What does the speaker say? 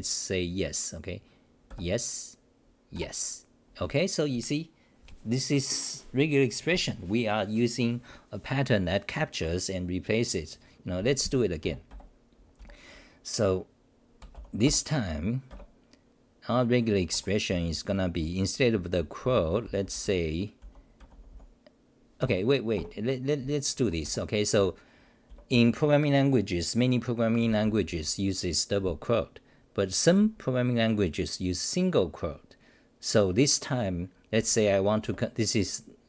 say yes. Okay, yes, yes. Okay, so you see, this is regular expression. We are using a pattern that captures and replaces. Now let's do it again. So this time our regular expression is gonna be, instead of the quote, let's say, okay, let's do this. Okay, so in programming languages, many programming languages uses double quote, but some programming languages use single quote. So this time, let's say I want to, this is